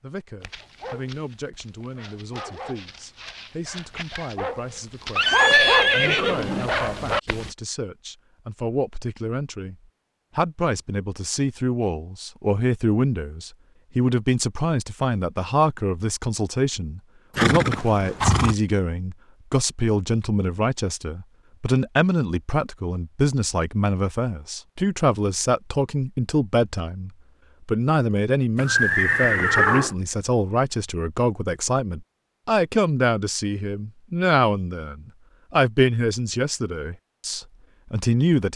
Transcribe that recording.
The vicar, having no objection to earning the resulting fees, hastened to comply with Bryce's request and inquired how far back he wanted to search and for what particular entry. Had Bryce been able to see through walls or hear through windows, he would have been surprised to find that the harker of this consultation was not the quiet, easy-going, gossipy old gentleman of Wrychester, but an eminently practical and businesslike man of affairs. Two travellers sat talking until bedtime, but neither made any mention of the affair which had recently set all Wrychester agog with excitement. "I come down to see him, now and then. I've been here since yesterday." And he knew that